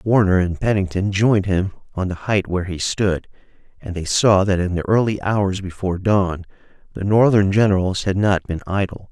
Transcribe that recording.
Warner and Pennington joined him on the height where he stood, and they saw that in the early hours before dawn, the Northern generals had not been idle.